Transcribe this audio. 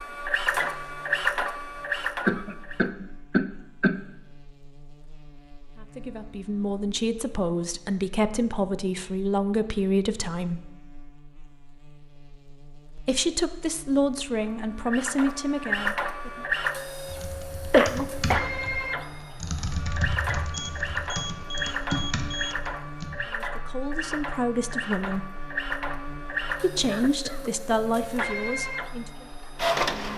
Have to give up even more than she had supposed and be kept in poverty for a longer period of time. If she took this lord's ring and promised to meet him again... the coldest and proudest of women. He changed this dull life of yours into